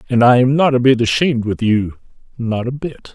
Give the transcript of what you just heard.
and I am not a bit ashamed with you, not a bit.